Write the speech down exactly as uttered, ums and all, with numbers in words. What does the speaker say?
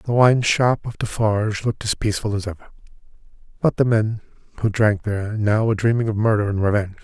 The wine shop of Defarge looked as peaceful as ever. But the men who drank there now were dreaming of murder and revenge.